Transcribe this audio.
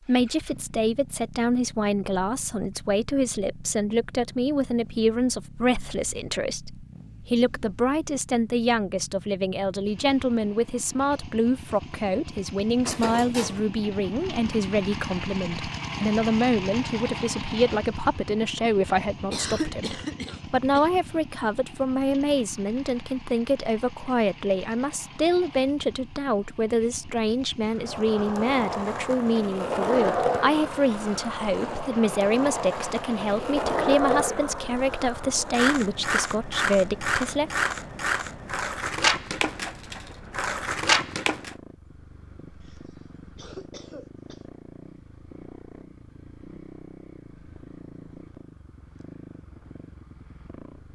Major Fitzdavid set down his wine glass on its way to his lips and looked at me with an appearance of breathless interest. He looked the brightest and the youngest of living elderly gentlemen, with his smart blue frock coat, his winning smile, his ruby ring, and his ready compliment. In another moment he would have disappeared like a puppet in a show if I had not stopped him. But now I have recovered from my amazement and can think it over quietly. I must still venture to doubt whether this strange man is really mad in the true meaning of the word. I have reason to hope that Miserrimus Dexter can help me to clear my husband's character of the stain which the Scotch verdict has left.